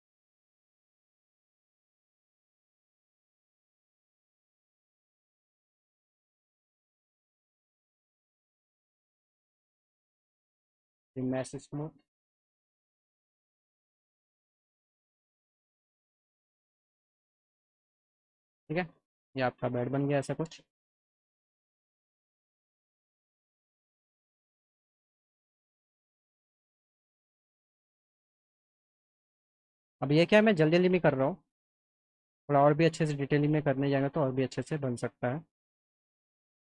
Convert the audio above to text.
The mesh is smooth. ठीक है, ये आपका बेड बन गया ऐसा कुछ। अब ये क्या है, मैं जल्दी जल्दी में कर रहा हूँ, थोड़ा और भी अच्छे से डिटेलिंग में करने जाएंगे तो और भी अच्छे से बन सकता है।